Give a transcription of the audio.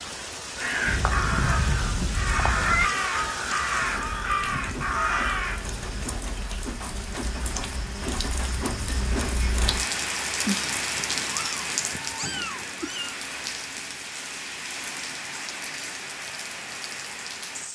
(no speech)